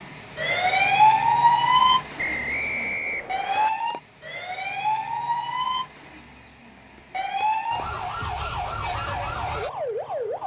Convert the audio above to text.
(no speech)